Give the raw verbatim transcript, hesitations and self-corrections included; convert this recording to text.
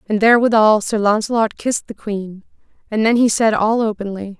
And therewithal Sir Launcelot kissed the queen, and then he said all openly,